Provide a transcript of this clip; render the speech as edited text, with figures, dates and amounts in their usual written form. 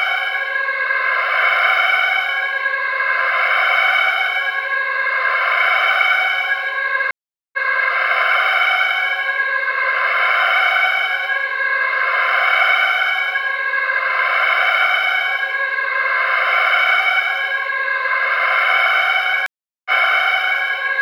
(no speech)